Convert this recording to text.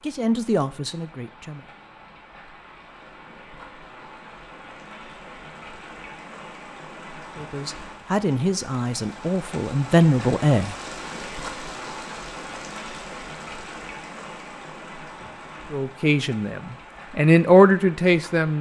Kit enters the office in a great tremor. Papers had in his eyes an awful and venerable air. To occasion them, and in order to taste them